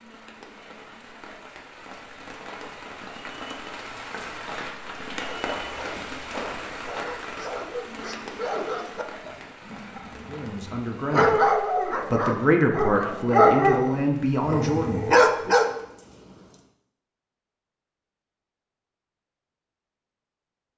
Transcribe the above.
Was underground, but the greater part fled into the land beyond Jordan.